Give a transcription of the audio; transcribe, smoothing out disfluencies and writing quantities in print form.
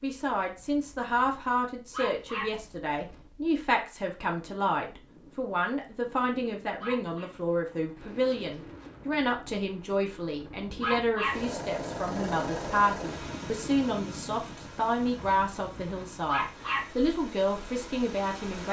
Besides, since the half-hearted search of yesterday, new facts have come to light. For one, the finding of that ring on the floor of the pavilion. She ran up to him joyfully, and he led her a few steps from her mother's party, was soon on the soft, thymy grass of the hillside, the little girl frisking about him in